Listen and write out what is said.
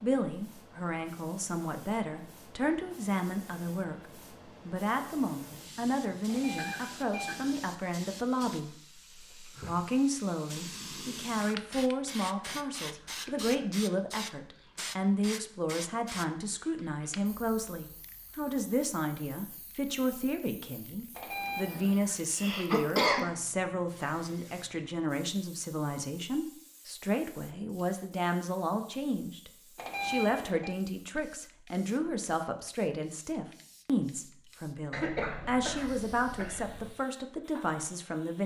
Billy, her ankle somewhat better, turned to examine other work. But at the moment, another Venusian approached from the upper end of the lobby. Walking slowly, he carried 4 small parcels with a great deal of effort, and the explorers had time to scrutinize him closely. "How does this idea fit your theory, Kimmy? That Venus is simply the Earth plus several thousand extra generations of civilization?" Straightway was the damsel all changed. She left her dainty tricks and drew herself up straight and stiff, from Billy, as she was about to accept the first of the devices from the